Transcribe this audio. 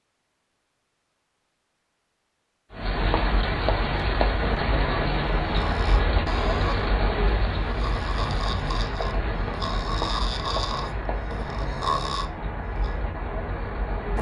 (no speech)